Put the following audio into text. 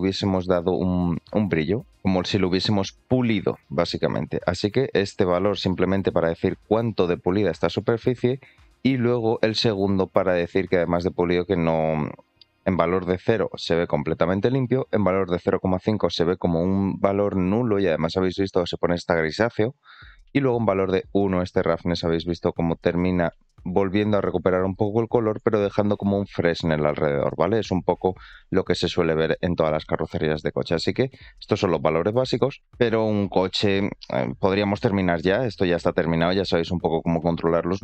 hubiésemos dado un brillo, como si lo hubiésemos pulido, básicamente. Así que este valor simplemente para decir cuánto de pulida esta superficie, y luego el segundo para decir que además de pulido que no... En valor de 0 se ve completamente limpio, en valor de 0,5 se ve como un valor nulo y además habéis visto que se pone esta grisáceo, y luego en valor de 1 este roughness habéis visto cómo termina volviendo a recuperar un poco el color, pero dejando como un Fresnel alrededor, ¿vale? Es un poco lo que se suele ver en todas las carrocerías de coche. Así que estos son los valores básicos, pero un coche podríamos terminar ya, esto ya está terminado, ya sabéis un poco cómo controlar los